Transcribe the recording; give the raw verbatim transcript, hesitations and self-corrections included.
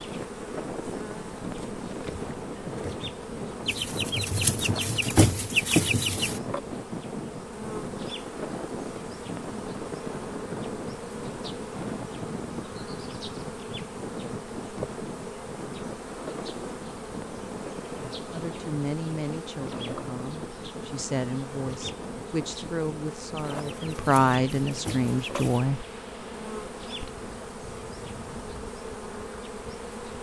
Many, many children come, she said in a voice which thrilled with sorrow and pride and a strange joy.